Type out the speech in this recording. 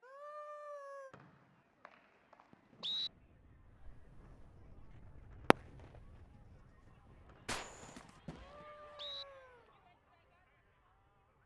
(no speech)